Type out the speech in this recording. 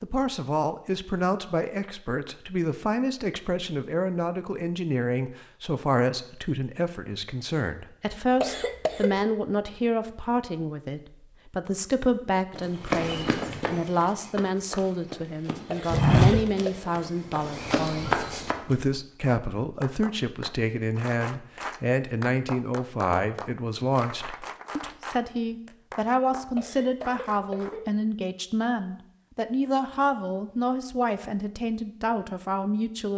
The Parseval is pronounced by experts to be the finest expression of aeronautical engineering so far as Teuton effort is concerned. At first the men would not hear of parting with it, but the skipper begged and prayed, and at last the men sold it to him and got many $1,000 for it. With this capital, a third ship was taken in hand, and in 1905 it was launched. Said he that I was considered by Havel an engaged man, that neither Havel nor his wife entertained a doubt of our mutual